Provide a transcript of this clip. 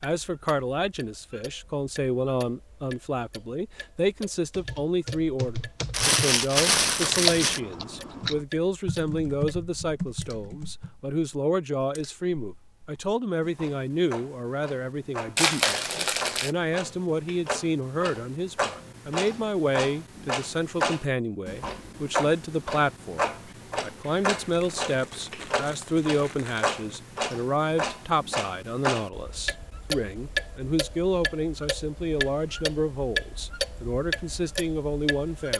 As for cartilaginous fish, Conseil unflappably, they consist of only 3 orders: the Fundo, the Selacians, with gills resembling those of the cyclostomes, but whose lower jaw is free-moving. I told him everything I knew, or rather everything I didn't know, and I asked him what he had seen or heard on his part. I made my way to the central companionway, which led to the platform. I climbed its metal steps, passed through the open hatches, and arrived topside on the Nautilus. Ring, and whose gill openings are simply a large number of holes, an order consisting of only 1 family.